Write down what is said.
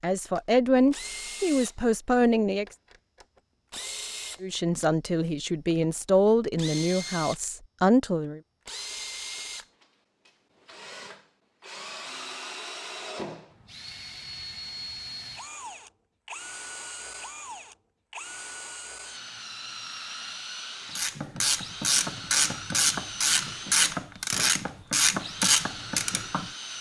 As for Edwin, he was postponing the executions until he should be installed in the new house, until